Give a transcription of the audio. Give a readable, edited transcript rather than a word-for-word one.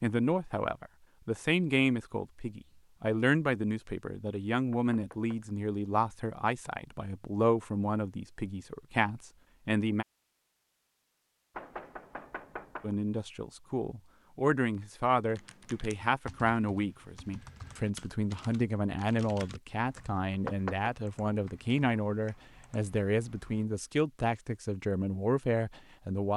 In the north, however, the same game is called piggy. I learned by the newspaper that a young woman at Leeds nearly lost her eyesight by a blow from one of these piggies or cats, and the an industrial school, ordering his father to pay £0.5 crown a week for his meat. The difference between the hunting of an animal of the cat kind and that of one of the canine order, as there is between the skilled tactics of German warfare and the